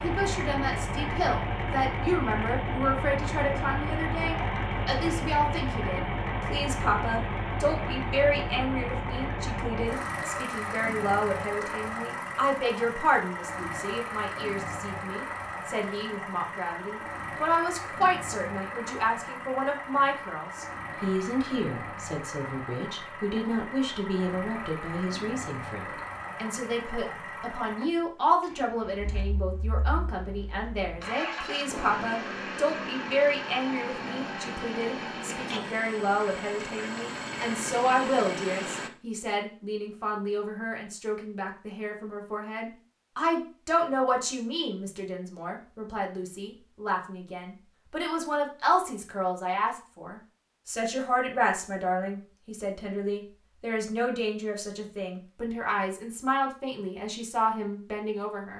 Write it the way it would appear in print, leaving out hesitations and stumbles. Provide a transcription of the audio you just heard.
We pushed her down that steep hill that, you remember, you were afraid to try to climb the other day? At least we all think you did. Please, Papa, don't be very angry with me, she pleaded, speaking very low and hesitatingly. I beg your pardon, Miss Lucy, if my ears deceived me, said he with mock gravity. But I was quite certain I heard you asking for one of my curls. He isn't here, said Silverbridge, who did not wish to be interrupted by his racing friend. And so they put upon you all the trouble of entertaining both your own company and theirs, eh? Please, Papa, don't be very angry with me, she pleaded, speaking very low and hesitatingly. And so I will, dearest, he said, leaning fondly over her and stroking back the hair from her forehead. I don't know what you mean, Mr. Dinsmore, replied Lucy, laughing again. But it was one of Elsie's curls I asked for. Set your heart at rest, my darling, he said tenderly. There is no danger of such a thing, opened her eyes and smiled faintly as she saw him bending over her.